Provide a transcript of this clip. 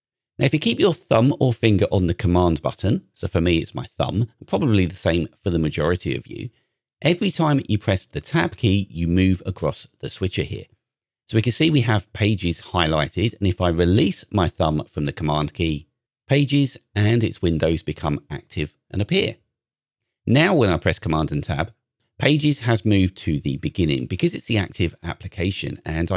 Now, if you keep your thumb or finger on the command button, so for me it's my thumb, probably the same for the majority of you, every time you press the tab key, you move across the switcher here. So we can see we have Pages highlighted, and if I release my thumb from the command key, Pages and its windows become active and appear. Now when I press Command and Tab, Pages has moved to the beginning because it's the active application, and I